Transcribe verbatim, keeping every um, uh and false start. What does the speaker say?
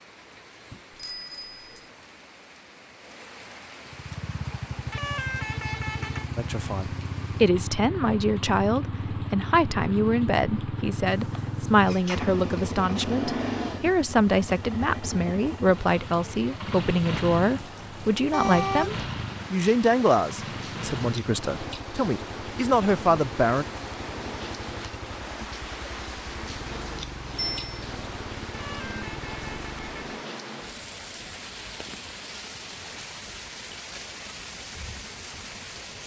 Electrifying. "It is ten, my dear child, and high time you were in bed," he said, smiling at her look of astonishment. "Here are some dissected maps, Mary," replied Elsie, opening a drawer. "Would you not like them?" "Eugene Danglars," said Monte Cristo. "Tell me, is not her father Baron?"